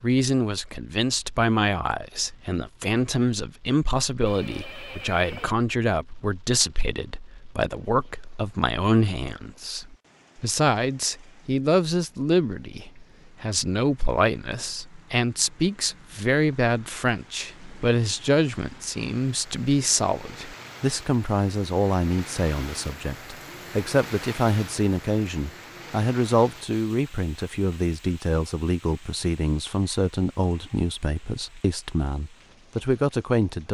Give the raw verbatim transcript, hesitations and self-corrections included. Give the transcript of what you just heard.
Reason was convinced by my eyes, and the phantoms of impossibility which I had conjured up were dissipated by the work of my own hands. Besides, he loves his liberty, has no politeness, and speaks very bad French, but his judgment seems to be solid. This comprises all I need say on the subject, except that if I had seen occasion, I had resolved to reprint a few of these details of legal proceedings from certain old newspapers. Eastman, that we got acquainted